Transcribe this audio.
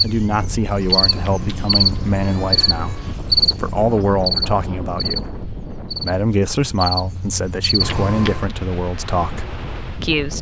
I do not see how you aren't to help becoming man and wife now. For all the world, we're talking about you. Madame Goesler smiled and said that she was quite indifferent to the world's talk. Accused.